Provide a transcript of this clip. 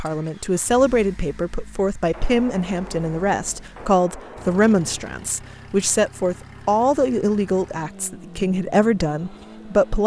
Parliament to a celebrated paper put forth by Pym and Hampden and the rest, called the Remonstrance, which set forth all the illegal acts that the king had ever done, but